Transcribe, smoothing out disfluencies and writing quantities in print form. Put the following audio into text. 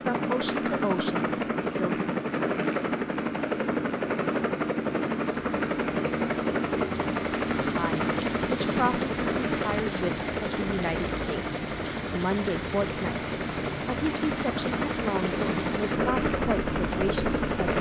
From ocean to ocean, so which crosses the entire width of the United States, Monday fortnight, but his reception at Longwood was not quite so gracious as